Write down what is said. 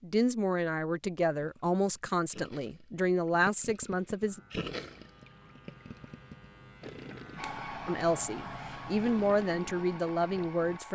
Dinsmore and I were together almost constantly during the last 6 months of his on Elsie, even more than to read the loving words from